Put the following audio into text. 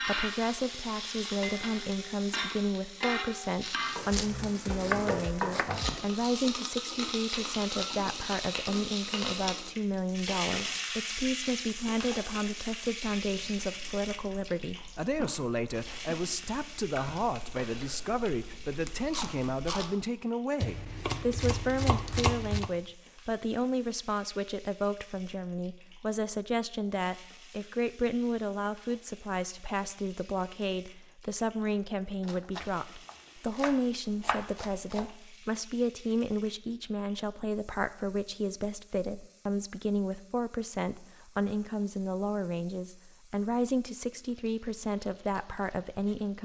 A progressive tax was laid upon incomes beginning with 4% on incomes in the lower ranges and rising to 63% of that part of any income above $2 million. Its peace must be planted upon the tested foundations of political liberty. A day or so later, I was stabbed to the heart by the discovery that the 10 she came out of had been taken away. This was firm and clear language, but the only response which it evoked from Germany was a suggestion that, if Great Britain would allow food supplies to pass through the blockade, the submarine campaign would be dropped. The whole nation, said the president, must be a team in which each man shall play the part for which he is best fitted. Incomes beginning with 4% on incomes in the lower ranges and rising to 63% of that part of any income